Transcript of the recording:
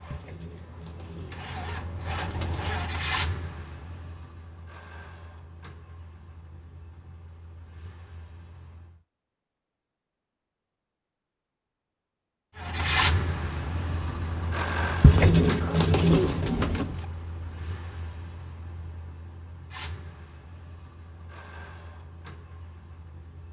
(no speech)